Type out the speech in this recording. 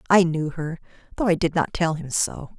I knew her, though I did not tell him so.